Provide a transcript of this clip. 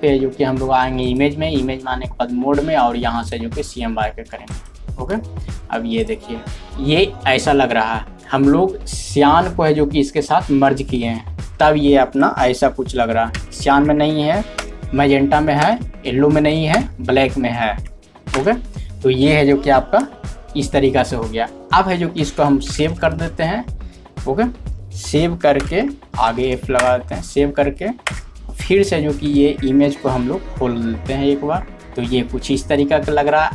पे जो कि हम लोग आएंगे इमेज में आने के बाद मोड में, और यहाँ से जो कि CMY पे करेंगे। ओके, अब ये देखिए ये ऐसा लग रहा है, हम लोग सियान को है जो कि इसके साथ मर्ज किए हैं, तब ये अपना ऐसा कुछ लग रहा है। सियान में नहीं है, मैजेंटा में है, येलो में नहीं है, ब्लैक में है। ओके, तो ये है जो कि आपका इस तरीक़ा से हो गया। अब है जो कि इसको हम सेव कर देते हैं। ओके, सेव करके आगे F लगा देते हैं, सेव करके फिर से जो कि ये इमेज को हम लोग खोल देते हैं एक बार। तो ये कुछ इस तरीक़ा का लग रहा है।